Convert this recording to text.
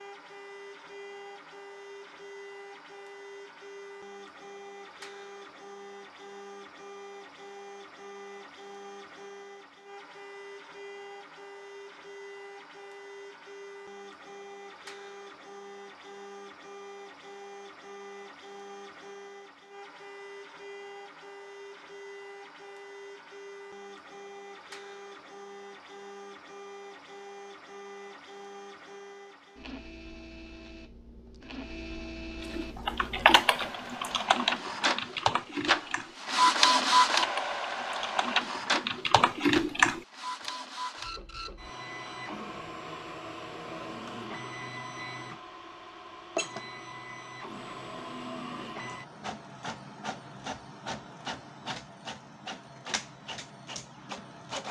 (no speech)